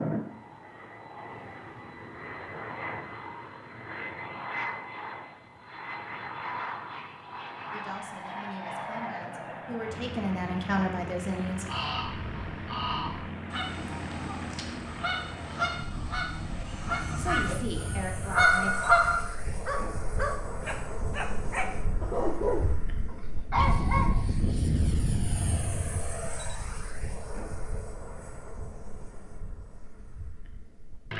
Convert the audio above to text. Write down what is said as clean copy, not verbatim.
dog said that many of his comrades who were taken in that encounter by those Indians So you see, Eric Rodney.